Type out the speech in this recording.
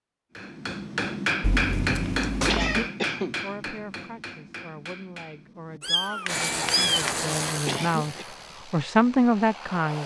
Or a pair of crutches, or a wooden leg, or a dog with a piece of bone in his mouth, or something of that kind.